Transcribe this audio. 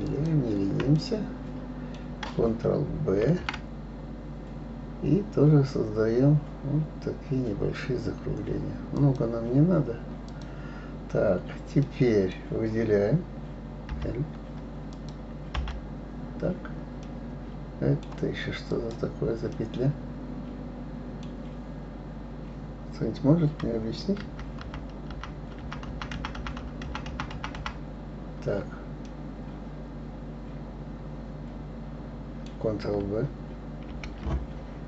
Не ленимся. Ctrl-B. И тоже создаем вот такие небольшие закругления. Много нам не надо. Так, теперь выделяем. Так. Это еще что за такое за петля? Кто-нибудь может мне объяснить? Так. Ctrl-B.